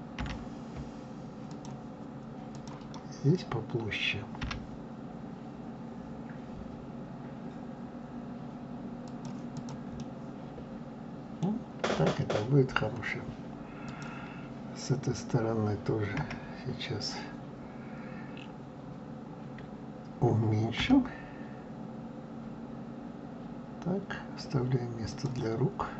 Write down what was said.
Здесь попроще. Ну, так это будет хорошо. С этой стороны тоже сейчас уменьшим. Так, оставляем место для рук.